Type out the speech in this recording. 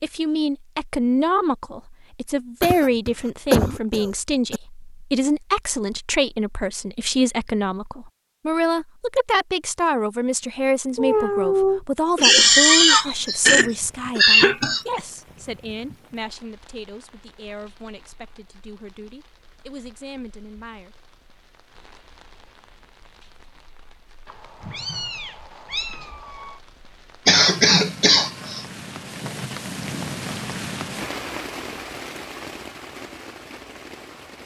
If you mean economical, it's a very different thing from being stingy. It is an excellent trait in a person if she is economical. Marilla, look at that big star over Mr. Harrison's maple grove, with all that holy hush of silvery sky about it. Yes, said Anne, mashing the potatoes with the air of one expected to do her duty. It was examined and admired.